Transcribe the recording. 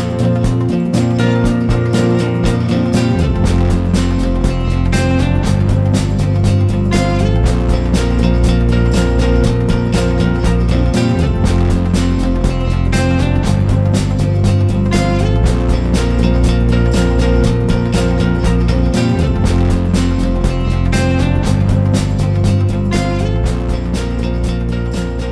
(no speech)